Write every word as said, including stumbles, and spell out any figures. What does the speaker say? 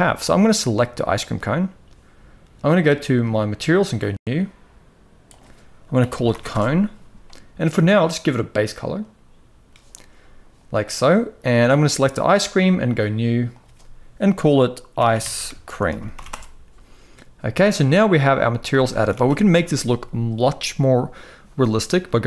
have. So I'm going to select the ice cream cone. I'm going to go to my materials and go new. I'm going to call it cone. And for now, I'll just give it a base color. Like so. And I'm going to select the ice cream and go new and call it ice cream. Okay, so now we have our materials added, but we can make this look much more realistic by